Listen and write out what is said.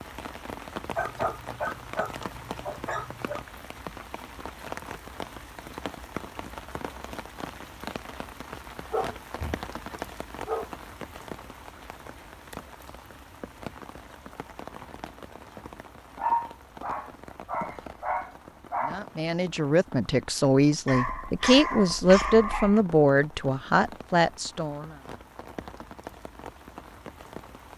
Manage arithmetic so easily. The key was lifted from the board to a hot, flat stone.